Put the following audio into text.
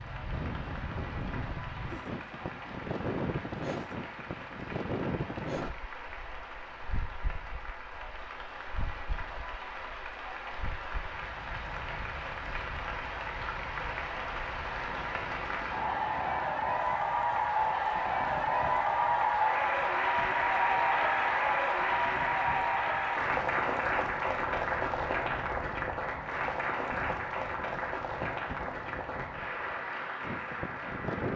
(no speech)